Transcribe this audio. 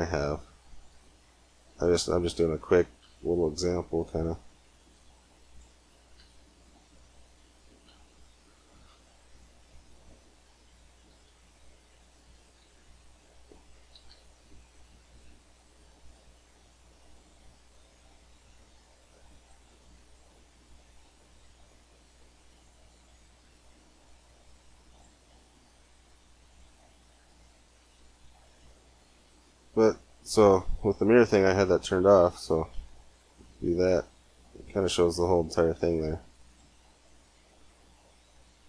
I have. I'm just doing a quick little example, kind of. But so with the mirror thing, I had that turned off, so do that. It kind of shows the whole entire thing there.